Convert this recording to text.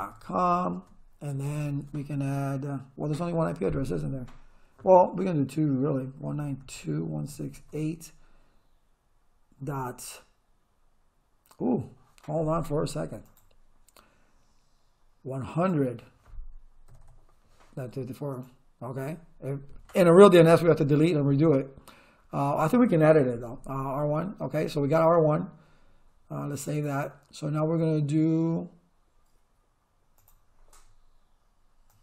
.com, and then we can add, well, there's only one IP address, isn't there? Well, we're going to do two, really. 192.168. Ooh, hold on for a second. 100.54. Okay. In a real DNS, we have to delete and redo it. I think we can edit it though. R1. Okay, so we got R1. Let's save that. So now we're going to do